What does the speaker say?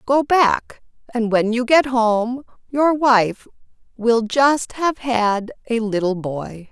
Go back, and when you get home, your wife will just have had a little boy.